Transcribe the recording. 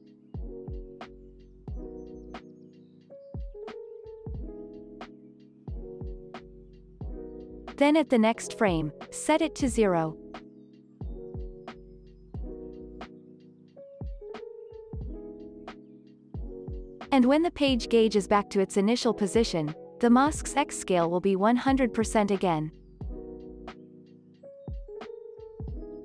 Then at the next frame, set it to 0. And when the page gauge is back to its initial position, the mask's X scale will be 100% again.